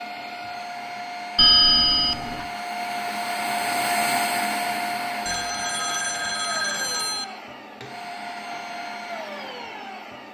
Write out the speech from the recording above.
(no speech)